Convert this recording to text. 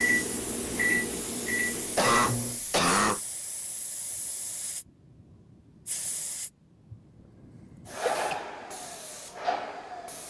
(no speech)